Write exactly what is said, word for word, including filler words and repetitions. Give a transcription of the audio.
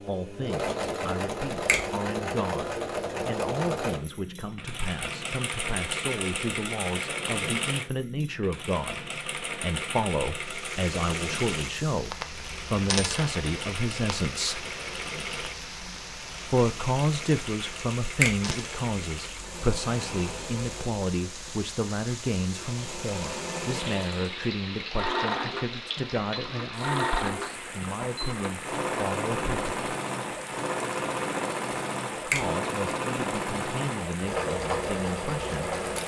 All things, I repeat, are in God, and all things which come to pass come to pass solely through the laws of the infinite nature of God, and follow, as I will shortly show, from the necessity of his essence. For a cause differs from a thing it causes, precisely in the quality which the latter gains from the former. This manner of treating the question attributes to God an omnipotence, in my opinion, far more perfect. Cause must either be contained in the nature of the thing in question,